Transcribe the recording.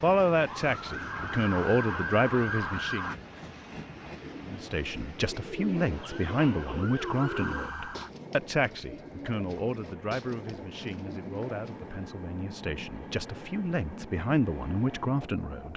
Follow that taxi, the Colonel ordered the driver of his machine. The station, just a few lengths behind the one in which Grafton lived. That taxi, the Colonel ordered the driver of his machine as it rolled out of the Pennsylvania station, just a few lengths behind the one in which Grafton rode.